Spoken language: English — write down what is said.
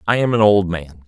I am an old man.